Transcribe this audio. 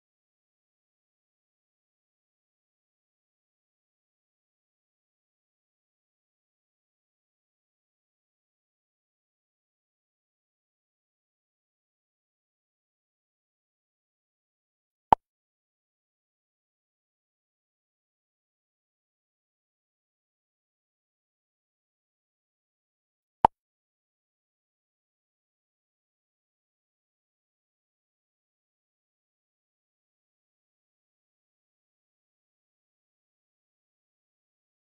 (no speech)